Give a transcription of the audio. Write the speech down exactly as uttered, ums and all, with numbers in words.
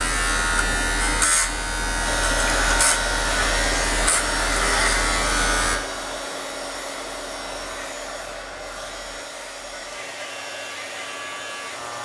(no speech)